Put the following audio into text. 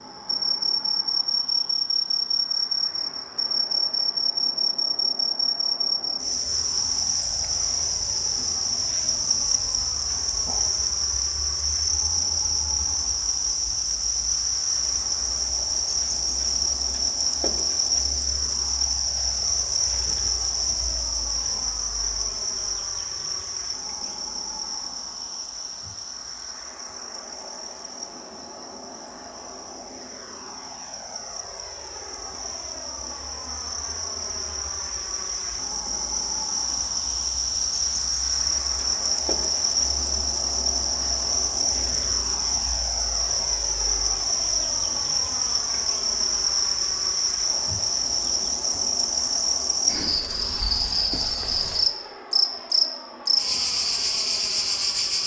(no speech)